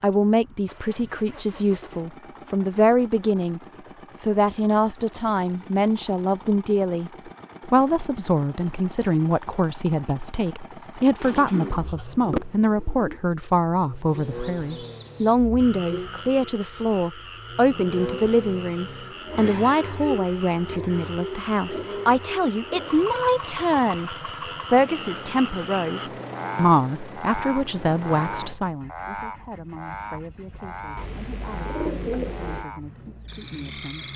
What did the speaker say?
I will make these pretty creatures useful from the very beginning, so that in after time men shall love them dearly." While thus absorbed in considering what course he had best take, he had forgotten the puff of smoke and the report heard far off over the prairie. Long windows, clear to the floor, opened into the living rooms, and a wide hallway ran through the middle of the house. "I tell you, it's my turn!" Fergus's temper rose. After which Zeb waxed silent, with his head among the spray of the acacias, and his eyes fixed in a scrutiny of him.